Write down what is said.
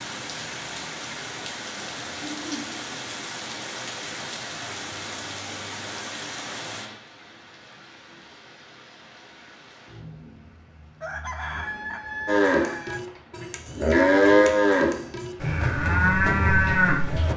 (no speech)